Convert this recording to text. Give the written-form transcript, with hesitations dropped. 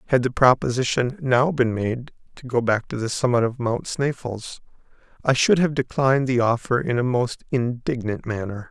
had the proposition now been made to go back to the summit of Mount Snæfell's, I should have declined the offer in a most indignant manner.